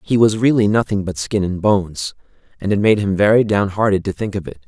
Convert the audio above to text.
He was really nothing but skin and bones, and it made him very downhearted to think of it.